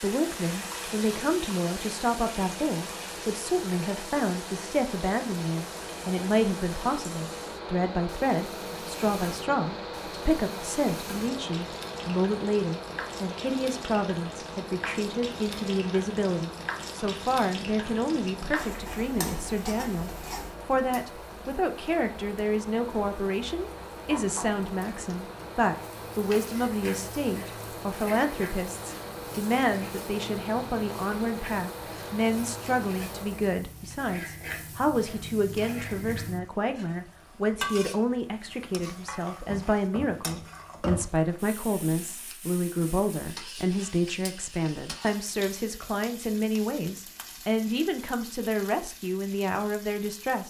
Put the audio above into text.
The workmen, when they come tomorrow to stop up that hole, would certainly have found the stick abandoned there, and it might have been possible, thread by thread, straw by straw, to pick up the scent and reach you a moment later, and hideous Providence had retreated into the invisibility. So far, there can only be perfect agreement with Sir Daniel, for that, without character there is no cooperation, is a sound maxim, but the wisdom of the estate, or philanthropists, demands that they should help on the onward path, men struggling to be good. Besides, how was he to again traverse that quagmire, whence he had only extricated himself as by a miracle? In spite of my coldness, Louis grew bolder, and his nature expanded. Time serves his clients in many ways, and even comes to their rescue in the hour of their distress.